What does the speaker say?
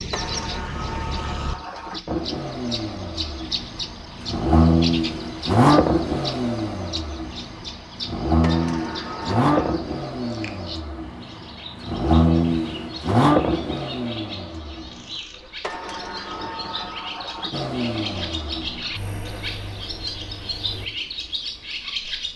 (no speech)